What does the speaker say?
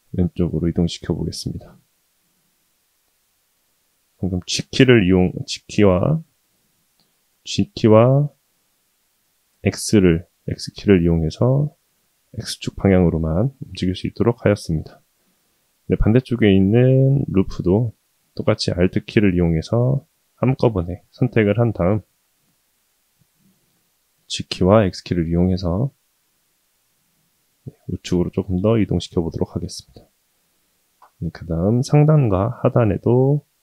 왼쪽으로 이동시켜 보겠습니다. 방금 G키와 X키를 이용해서 X축 방향으로만 움직일 수 있도록 하였습니다. 네, 반대쪽에 있는 루프도 똑같이 Alt키를 이용해서 한꺼번에 선택을 한 다음 G키와 X키를 이용해서 우측으로 조금 더 이동시켜 보도록 하겠습니다. 그 다음 상단과 하단에도